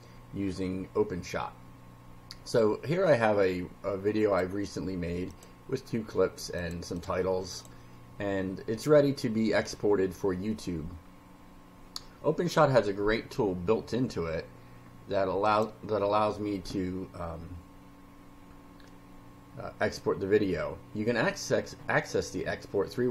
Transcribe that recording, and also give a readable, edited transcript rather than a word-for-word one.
using OpenShot. So here I have a video I've recently made with 2 clips and some titles, and it's ready to be exported for YouTube. OpenShot has a great tool built into it that allows me to export the video. You can access the export 3